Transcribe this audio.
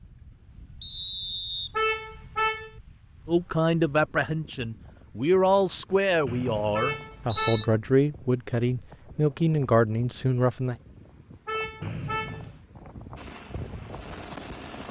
No kind of apprehension. We're all square, we are. Household drudgery, wood-cutting, milking, and gardening soon roughen the